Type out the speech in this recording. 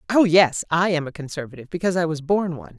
Oh, yes, I am a conservative because I was born one.